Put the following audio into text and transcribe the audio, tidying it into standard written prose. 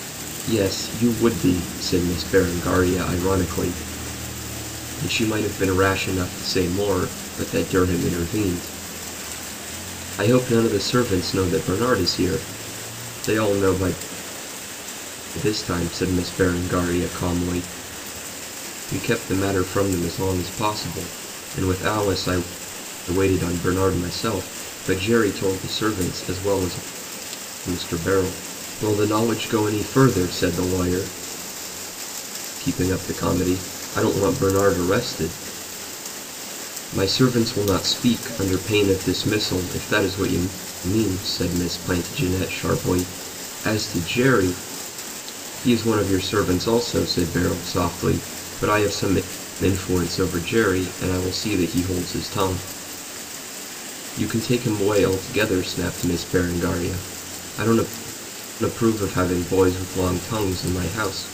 "Yes, you would be," said Miss Berengaria ironically, and she might have been rash enough to say more, but that Durham intervened. "I hope none of the servants know that Bernard is here. They all know by this time," said Miss Berengaria calmly. "We kept the matter from them as long as possible, and with Alice I waited on Bernard myself, but Jerry told the servants as well as Mr. Barrell." "Will the knowledge go any further?" said the lawyer, keeping up the comedy. "I don't want Bernard arrested." "My servants will not speak under pain of dismissal, if that is what you mean," said Miss Plantagenet sharply. "As to Jerry—" "He is one of your servants also," said Barrell softly, "but I have some influence over Jerry, and I will see that he holds his tongue." "You can take him away altogether," snapped Miss Berengaria. "I don't approve of having boys with long tongues in my house."